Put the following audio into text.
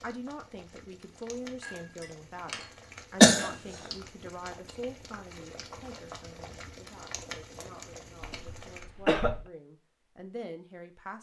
I do not think that we could fully understand Fielding without it. I do not think that we could derive the full quantity of pleasure from them without it. They did not really acknowledge the one's room, and then Harry passed